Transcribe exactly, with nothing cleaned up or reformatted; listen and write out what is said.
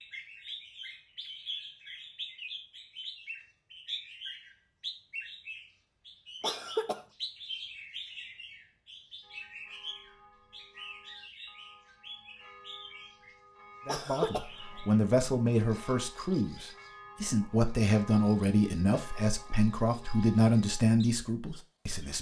That bottle, when the vessel made her first cruise, isn't what they have done already enough? Asked Pencroft, who did not understand these scruples.